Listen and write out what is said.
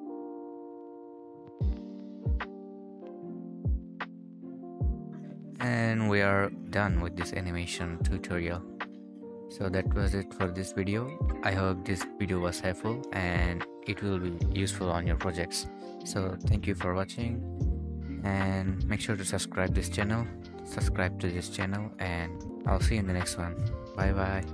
And we are done with this animation tutorial. So that was it for this video. I hope this video was helpful and it will be useful on your projects. So thank you for watching, and make sure to subscribe to this channel, and I'll see you in the next one. Bye bye.